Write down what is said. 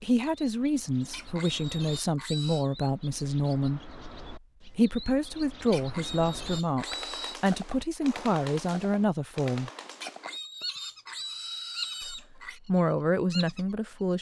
He had his reasons for wishing to know something more about Mrs. Norman. He proposed to withdraw his last remark and to put his inquiries under another form. Moreover, it was nothing but a foolish